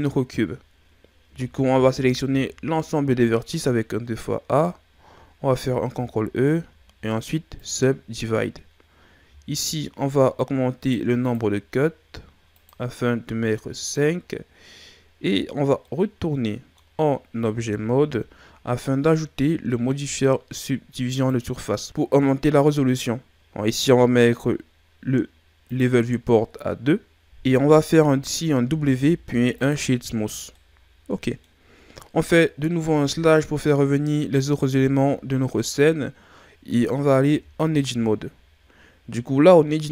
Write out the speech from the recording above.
Eurocube. Du coup, on va sélectionner l'ensemble des vertices avec un 2 fois A. On va faire un CTRL E et ensuite Subdivide. Ici, on va augmenter le nombre de cuts afin de mettre 5. Et on va retourner en objet mode afin d'ajouter le modifier subdivision de surface pour augmenter la résolution. Alors ici, on va mettre le level viewport à 2 et on va faire ici un W puis un shield smooth. Ok. On fait de nouveau un slash pour faire revenir les autres éléments de notre scène et on va aller en edit mode. Du coup là, en edit